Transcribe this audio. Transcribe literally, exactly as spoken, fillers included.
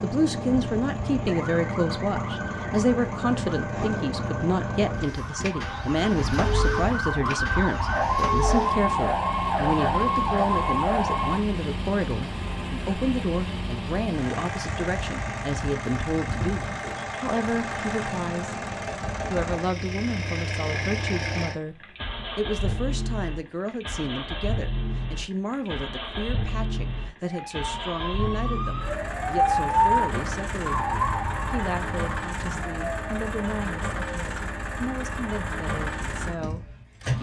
The Blueskins were not keeping a very close watch, as they were confident the Pinkies could not get into the city. The man was much surprised at her disappearance, but listened carefully, and when he heard the girl make a noise at one end of the corridor, he opened the door and ran in the opposite direction, as he had been told to do. However, he replies, "Whoever loved a woman for her solid virtues, mother." It was the first time the girl had seen them together, and she marveled at the queer patching that had so strongly united them, yet so thoroughly separated them. He laughed very consciously and opened her eyes, and I was convinced that it was so.